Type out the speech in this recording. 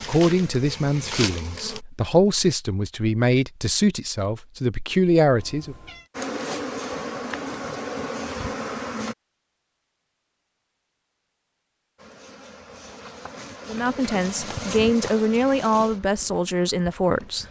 According to this man's feelings, the whole system was to be made to suit itself to the peculiarities of the malcontents gained over nearly all the best soldiers in the forts.